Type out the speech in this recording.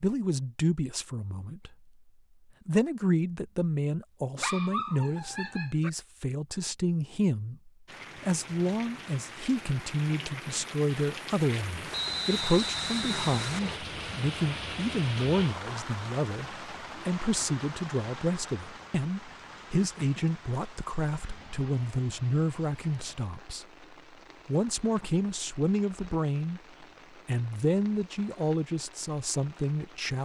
Billy was dubious for a moment, then agreed that the man also might notice that the bees failed to sting him as long as he continued to destroy their other enemies. It approached from behind, making even more noise than the other, and proceeded to draw abreast of it. And his agent brought the craft to one of those nerve-wracking stops. Once more came a swimming of the brain, and then the geologist saw something that challenged